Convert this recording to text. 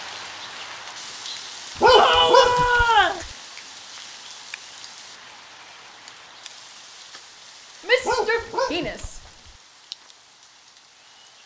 Mr. Penis.